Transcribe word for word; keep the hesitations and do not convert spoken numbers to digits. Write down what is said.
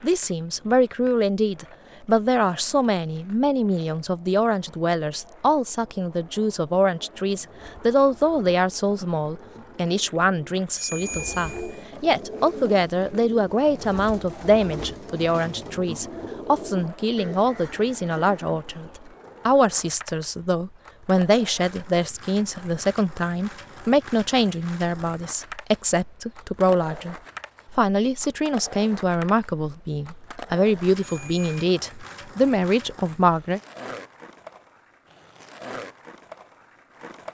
This seems very cruel indeed, but there are so many, many millions of the orange dwellers, all sucking the juice of orange trees, that although they are so small, and each one drinks so little sap, yet altogether they do a great amount of damage to the orange trees, often killing all the trees in a large orchard. Our sisters, though, when they shed their skins the second time, make no change in their bodies, except to grow larger. Finally, Citrinus came to a remarkable being, a very beautiful being indeed, the marriage of Margaret